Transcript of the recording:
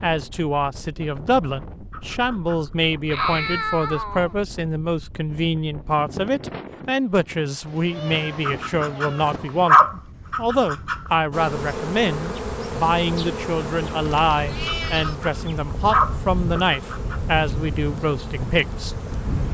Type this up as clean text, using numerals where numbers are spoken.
As to our city of Dublin, shambles may be appointed for this purpose in the most convenient parts of it, and butchers we may be assured will not be wanting, although I rather recommend buying the children alive and dressing them hot from the knife, as we do roasting pigs.